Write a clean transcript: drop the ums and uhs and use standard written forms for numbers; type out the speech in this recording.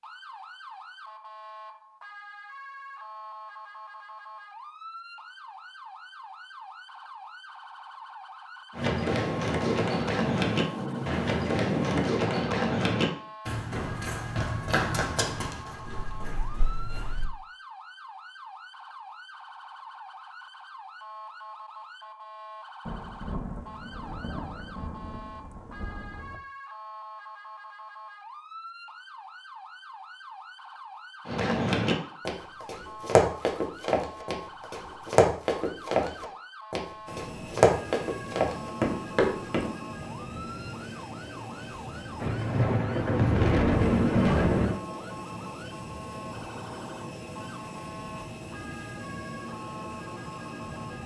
(no speech)